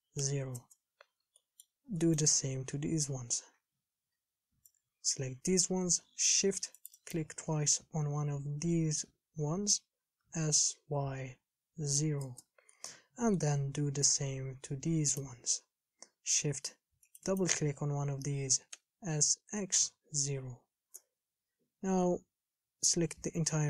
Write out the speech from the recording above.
0. Do the same to these ones. Select these ones, shift click twice on one of these ones, SY 0, and then do the same to these ones. Shift double click on one of these, SX 0. Now select the entire